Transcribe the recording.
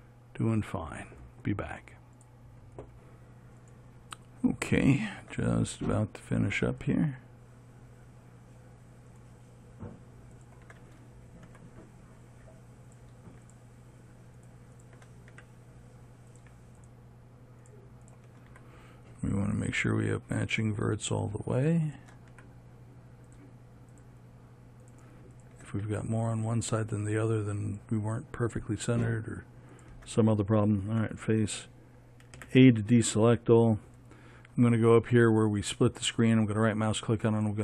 Doing fine. Be back. Okay, just about to finish up here. We want to make sure we have matching verts all the way. If we've got more on one side than the other, then we weren't perfectly centered or some other problem. All right, face A to deselect all. I'm going to go up here where we split the screen. I'm going to right mouse click on it.